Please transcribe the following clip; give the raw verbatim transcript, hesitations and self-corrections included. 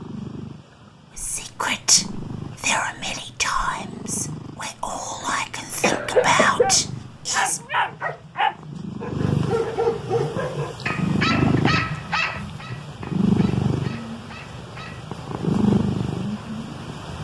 Secret, there are many times where all I can think about is...